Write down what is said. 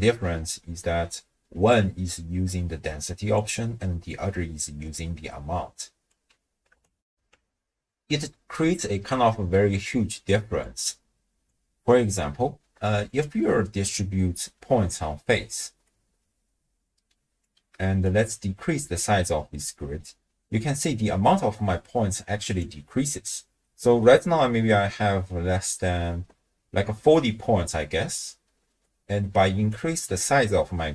difference is that one is using the density option and the other is using the amount. It creates a kind of a very huge difference. For example, if you distribute points on face, and let's decrease the size of this grid, you can see the amount of my points actually decreases. So right now, maybe I have less than like 40 points, I guess. And by increase the size of my